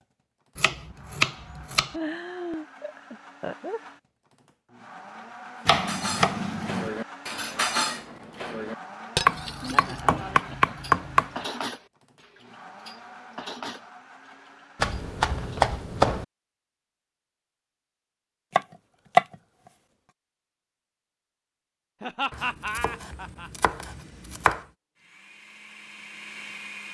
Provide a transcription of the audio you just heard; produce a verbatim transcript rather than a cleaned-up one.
Ha ha ha!